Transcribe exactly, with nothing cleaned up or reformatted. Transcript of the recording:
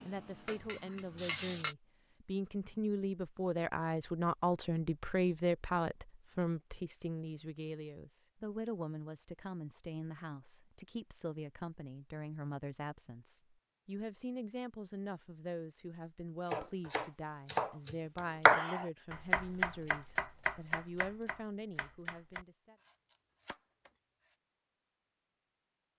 and that the fatal end of their journey, being continually before their eyes, would not alter and deprave their palate from tasting these regalios. The widow woman was to come and stay in the house, to keep Sylvia company during her mother's absence. You have seen examples enough of those who have been well pleased to die, as thereby delivered from heavy miseries, but have you ever found any who have been deceived?